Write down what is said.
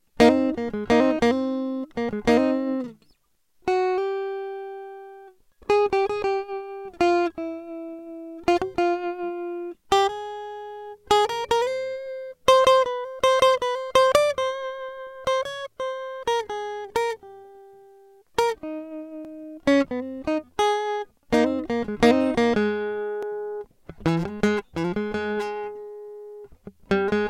(no speech)